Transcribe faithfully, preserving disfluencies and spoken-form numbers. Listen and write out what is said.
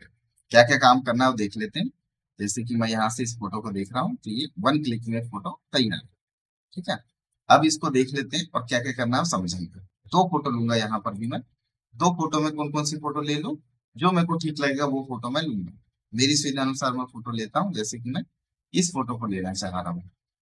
क्या क्या काम करना है वो देख लेते हैं। जैसे कि मैं यहाँ से इस फोटो को देख रहा हूँ, तो ये वन क्लिक में फोटो तैयार है, ठीक है। अब इसको देख लेते हैं और क्या क्या करना है समझेंगे। दो फोटो लूंगा यहाँ पर भी मैं, दो फोटो में कौन कौन सी फोटो ले लूं, जो मेरे को ठीक लगेगा वो फोटो मैं लूंगा। मेरी सुविधा अनुसार मैं फोटो लेता हूँ। जैसे कि मैं इस फोटो को लेना चाह रहा हूँ,